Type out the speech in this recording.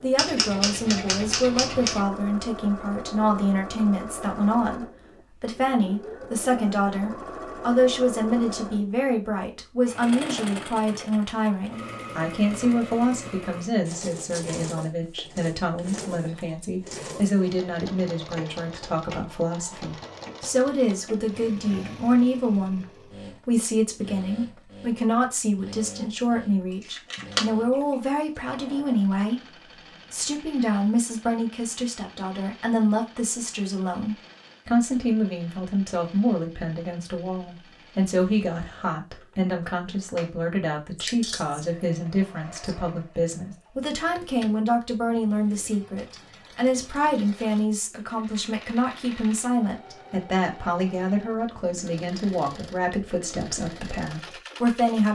The other girls and the boys were like their father in taking part in all the entertainments that went on, but Fanny, the second daughter, although she was admitted to be very bright, was unusually quiet and retiring. I can't see where philosophy comes in, said Sergei Ivanovich in a tone, Levin fancied, as though he did not admit his grandchildren to talk about philosophy. So it is with a good deed or an evil one. We see its beginning. We cannot see what distant shore it may reach. And we're all very proud of you anyway. Stooping down, Mrs. Burney kissed her stepdaughter and then left the sisters alone. Konstantin Levin felt himself morally pinned against a wall, and so he got hot and unconsciously blurted out the chief cause of his indifference to public business. Well, the time came when Dr. Burney learned the secret, and his pride in Fanny's accomplishment could not keep him silent. At that, Polly gathered her up close and began to walk with rapid footsteps up the path. Where Fanny had